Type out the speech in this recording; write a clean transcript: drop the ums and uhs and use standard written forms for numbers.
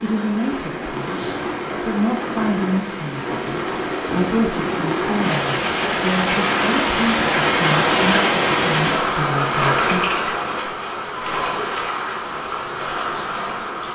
It is a native plant, but not by roots native. I brought it from Cornwall, where it is so plentiful in the Connecticut and Westbury places.